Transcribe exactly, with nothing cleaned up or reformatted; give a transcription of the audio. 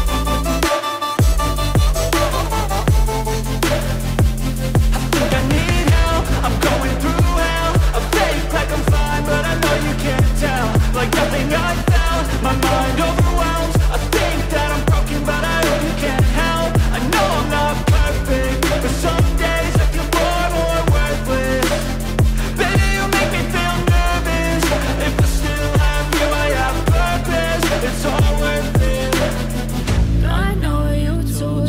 (no speech)